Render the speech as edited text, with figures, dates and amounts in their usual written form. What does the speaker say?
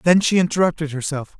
Then she interrupted herself.